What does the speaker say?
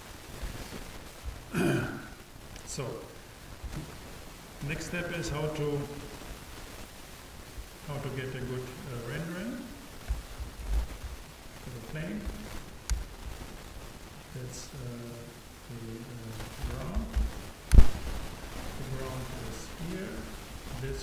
So next step is how to get a good rendering for the plane. That's the ground. The ground is here. This